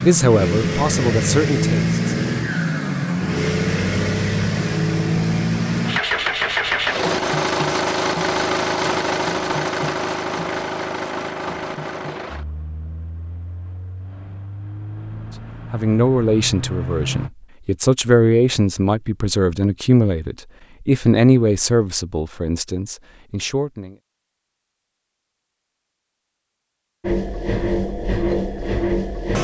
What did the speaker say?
It is, however, possible that certain tastes having no relation to reversion, yet such variations might be preserved and accumulated, if in any way serviceable, for instance, in shortening.